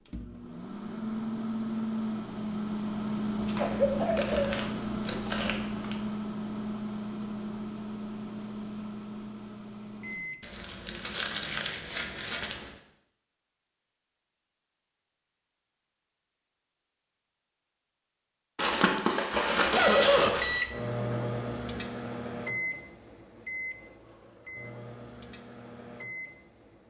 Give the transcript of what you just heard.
(no speech)